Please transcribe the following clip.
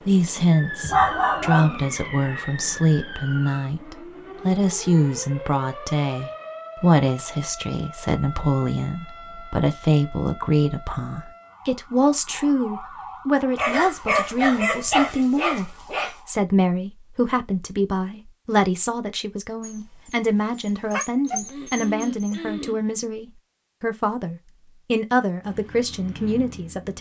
These hints, dropped as it were from sleep and night, let us use in broad day. What is history, said Napoleon, but a fable agreed upon? It was true, whether it was but a dream or something more, said Mary, who happened to be by. Letty saw that she was going, and imagined her offended and abandoning her to her misery. Her father, in other of the Christian communities of the